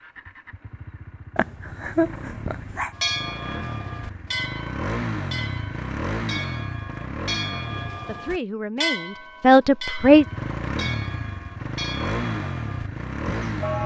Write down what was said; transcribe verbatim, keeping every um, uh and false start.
The three who remained fell to praise